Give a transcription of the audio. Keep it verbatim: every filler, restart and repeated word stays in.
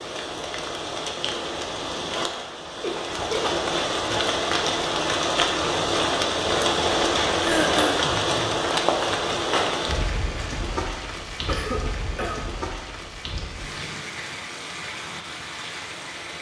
(no speech)